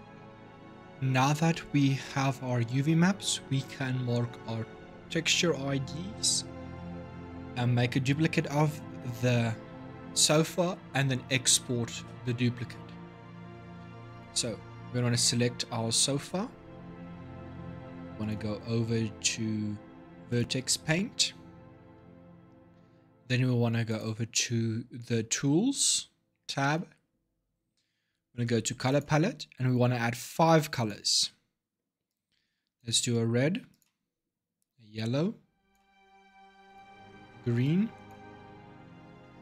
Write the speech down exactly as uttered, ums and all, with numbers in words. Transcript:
Now that we have our U V maps, we can mark our texture I Ds and make a duplicate of the sofa and then export the duplicate. So we want to select our sofa. We want to go over to Vertex Paint. Then we want to go over to the Tools tab. We're going to go to Color Palette and we want to add five colors. Let's do a red, a yellow, green,